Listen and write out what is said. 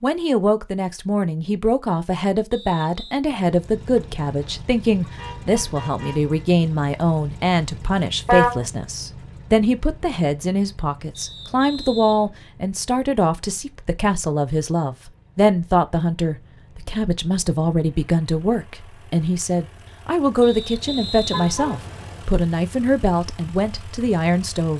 When he awoke the next morning, he broke off a head of the bad and a head of the good cabbage, thinking, "This will help me to regain my own and to punish faithlessness." Then he put the heads in his pockets, climbed the wall, and started off to seek the castle of his love. Then thought the hunter, "The cabbage must have already begun to work," and he said, "I will go to the kitchen and fetch it myself," put a knife in her belt, and went to the iron stove.